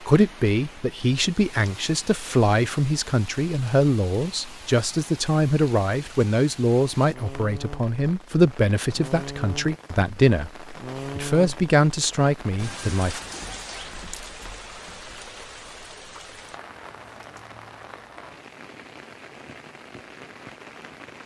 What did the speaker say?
Could it be that he should be anxious to fly from his country and her laws, just as the time had arrived when those laws might operate upon him for the benefit of that country? That dinner, it first began to strike me that my